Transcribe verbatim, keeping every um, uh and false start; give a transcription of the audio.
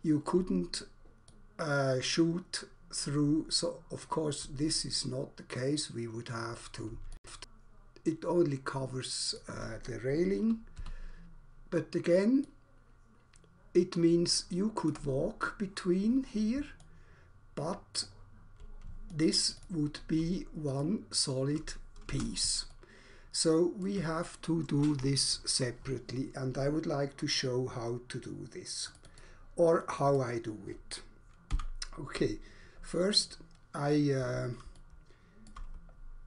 you couldn't uh, shoot through. So of course this is not the case. We would have to, it only covers uh, the railing, but again it means you could walk between here, but this would be one solid piece. So we have to do this separately, and I would like to show how to do this, or how I do it. Okay, first I uh,